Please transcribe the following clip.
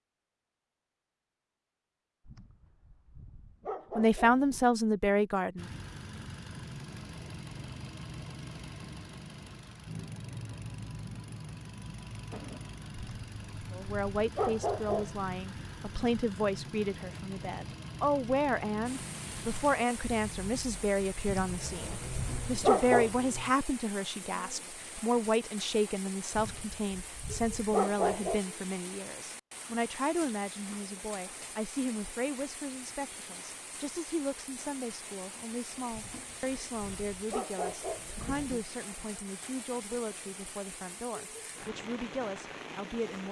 When they found themselves in the berry garden, where a white-faced girl was lying, a plaintive voice greeted her from the bed. "Oh, where, Anne?" Before Anne could answer, Mrs. Barry appeared on the scene. "Mr. Barry, what has happened to her?" she gasped, more white and shaken than the self-contained, sensible Marilla had been for many years. "When I try to imagine him as a boy, I see him with gray whiskers and spectacles, just as he looks in Sunday school, only small." Mary Sloane dared Ruby Gillis to climb to a certain point in the huge old willow tree before the front door, which Ruby Gillis, albeit in